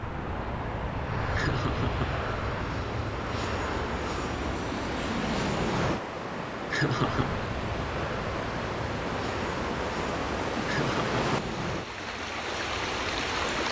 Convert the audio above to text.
(no speech)